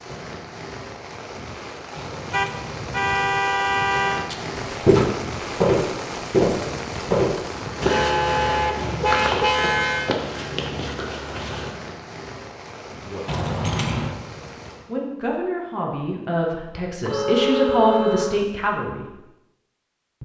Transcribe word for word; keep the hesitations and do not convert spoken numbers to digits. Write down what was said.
When Governor Hobby of Texas issues a call for the state cavalry.